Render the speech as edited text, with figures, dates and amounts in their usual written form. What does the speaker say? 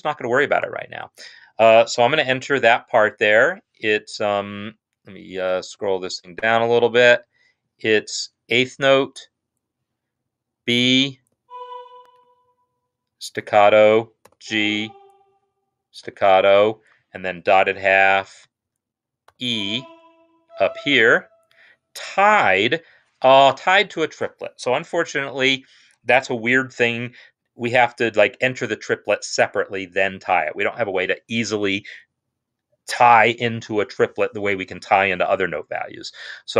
not going to worry about it right now. So I'm going to enter that part there. It's, let me scroll this thing down a little bit. It's 8th note, B, staccato, G, staccato, and then dotted half, E up here, tied to a triplet. So unfortunately, that's a weird thing. We have to like enter the triplet separately, then tie it. We don't have a way to easily tie into a triplet the way we can tie into other note values. So